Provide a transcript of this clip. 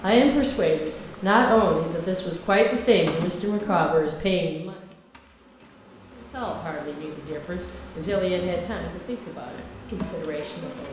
I am persuaded, not only that this was quite the same to Mr. Micawber as paying the money, he himself hardly knew the difference until he had had time to think about it. Consideration of the